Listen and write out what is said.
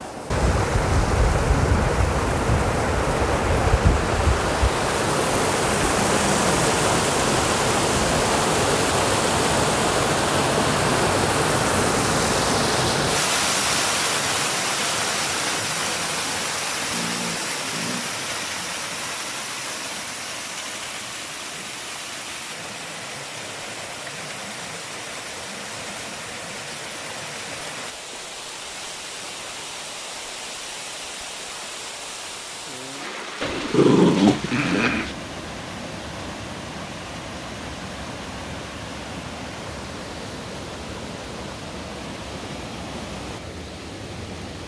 (no speech)